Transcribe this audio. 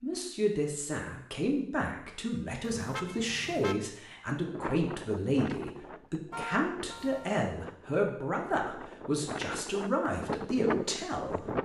Monsieur Dessein came back to let us out of the chaise and acquaint the lady the Count de L, her brother, was just arrived at the hotel.